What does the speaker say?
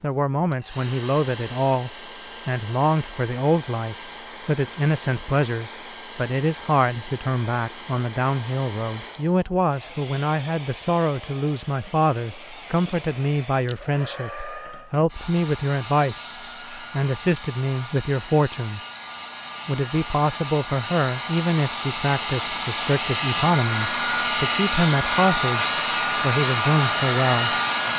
There were moments when he loathed it all, and longed for the old life, with its innocent pleasures, but it is hard to turn back on the downhill road. You it was who, when I had the sorrow to lose my father, comforted me by your friendship, helped me with your advice, and assisted me with your fortune. Would it be possible for her, even if she practiced the strictest economy, to keep him at Carthage, where he was doing so well?